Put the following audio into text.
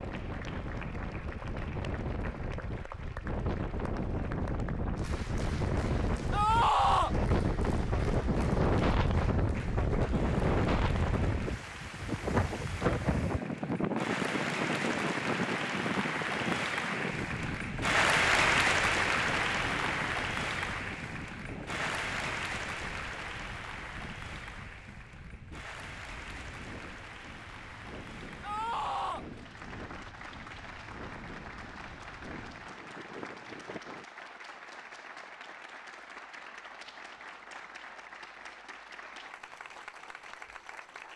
(no speech)